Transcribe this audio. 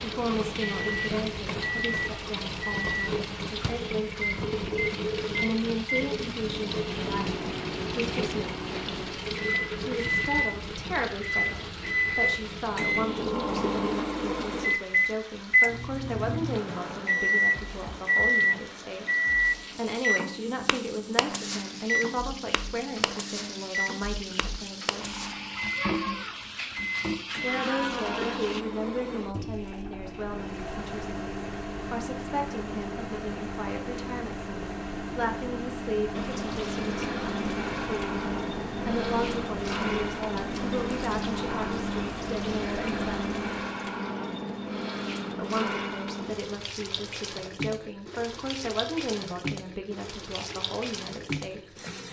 Informazione differente rispetto a cosa the current way for and the unfatal conclusion of the latter was dismayed. She was startled, terribly startled, but she thought at once that it was his way of joking, for of course there wasn't any world for him big enough to blow up the whole United States. And anyway, she did not think it was nice of him, and it was almost like swearing to say the Lord Almighty in that kind of voice. There are those, however, who, remembering the multi-millionaire's well-known eccentricities, are suspecting him of living in quiet retirement somewhere, laughing in his sleeve at the tempestuous remarks of the crew, and that long before the 10 years are up he will be back on Chicago streets, debonair and silent. But one declares that it must be just his way of joking, for of course there wasn't any volcano big enough to blow up the whole United States.